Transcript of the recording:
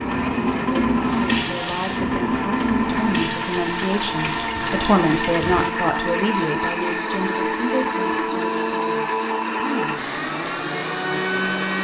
Their lives had been constant torments of renunciation, the torments they had not sought to alleviate by the exchange of a single glance of understanding.